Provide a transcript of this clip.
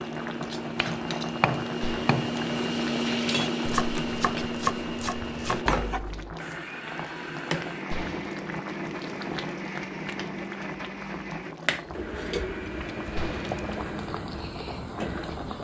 (no speech)